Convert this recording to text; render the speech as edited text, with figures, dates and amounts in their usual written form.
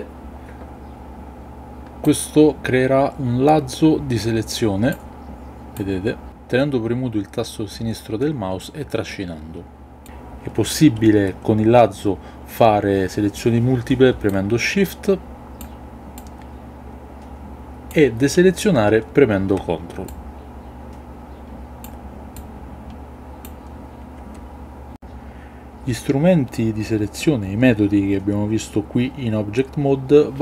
Questo creerà un lazzo di selezione, vedete, tenendo premuto il tasto sinistro del mouse e trascinando. È possibile con il lazzo fare selezioni multiple premendo Shift e deselezionare premendo Ctrl. Gli strumenti di selezione, i metodi che abbiamo visto qui in Object Mode